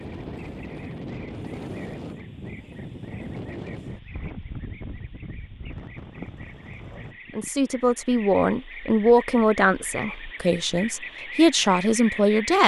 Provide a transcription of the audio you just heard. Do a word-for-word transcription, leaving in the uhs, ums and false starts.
And suitable to be worn in walking or dancing occasions, he had shot his employer dead.